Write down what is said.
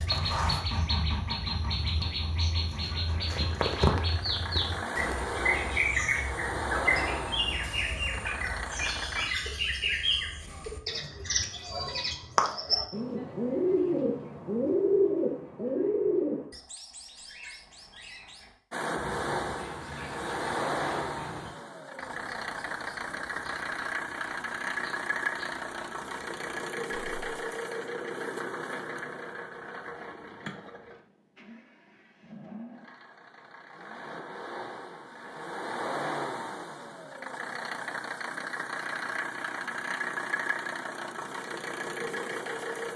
(no speech)